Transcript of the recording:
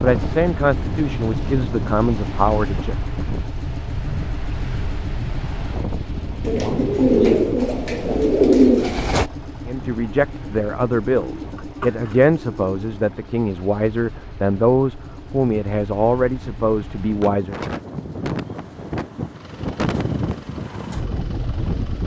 But it's the same Constitution which gives the Commons the power to check. And to reject their other bills. It again supposes that the king is wiser than those whom it has already supposed to be wiser.